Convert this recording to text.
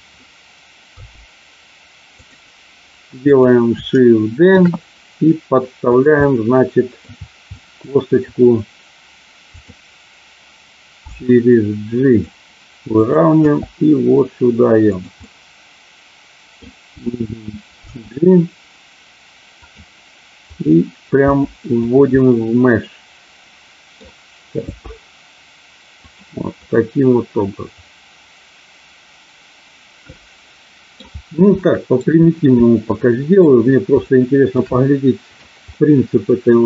Делаем Shift-D и подставляем, значит, косточку через G. Выравниваем и вот сюда ее. G. И прям вводим в Mesh. Так. Вот таким вот образом. Ну так, по примитивному пока сделаю. Мне просто интересно поглядеть принцип этой